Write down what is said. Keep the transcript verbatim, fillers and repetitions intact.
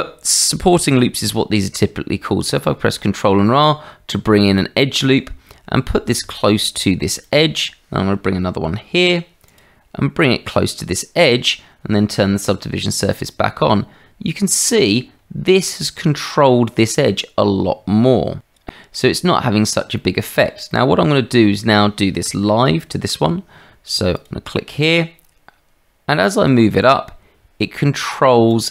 supporting loops is what these are typically called. So if I press Control and R to bring in an edge loop and put this close to this edge, I'm going to bring another one here and bring it close to this edge and then turn the subdivision surface back on, you can see this has controlled this edge a lot more. So it's not having such a big effect. Now what I'm going to do is now do this live to this one. So I'm going to click here, and as I move it up, it controls